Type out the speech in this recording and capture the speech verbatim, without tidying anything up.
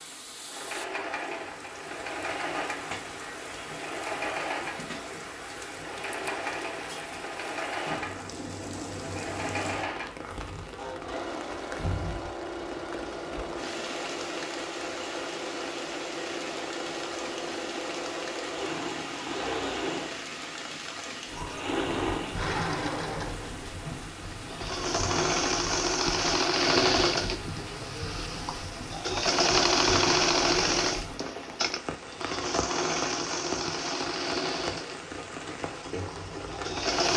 (no speech)